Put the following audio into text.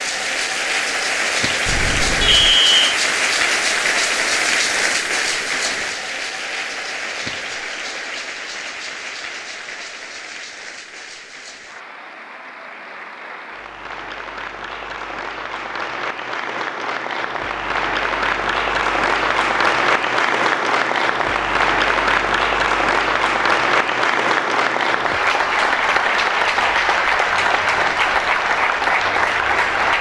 (no speech)